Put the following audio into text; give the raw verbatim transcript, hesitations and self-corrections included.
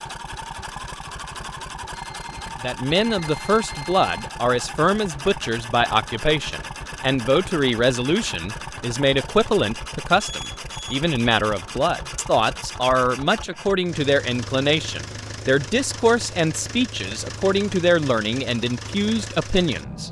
that men of the first blood are as firm as butchers by occupation, and votary resolution is made equivalent to custom, even in matter of blood. Thoughts are much according to their inclination, their discourse and speeches according to their learning and infused opinions.